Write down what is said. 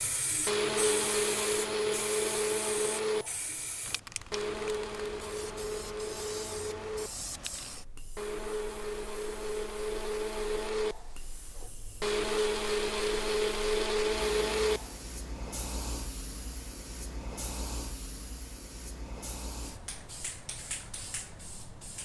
(no speech)